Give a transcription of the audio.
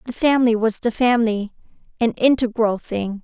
The family was the family, an integral thing.